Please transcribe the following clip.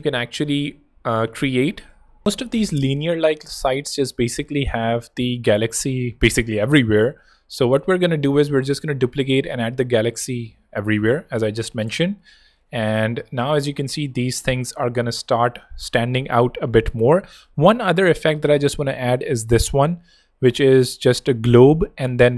can actually create. Most of these linear-like sites just basically have the galaxy basically everywhere. So what we're going to do is we're just going to duplicate and add the galaxy everywhere, as I just mentioned. And now, as you can see, these things are going to start standing out a bit more. One other effect that I just want to add is this one, which is just a globe and then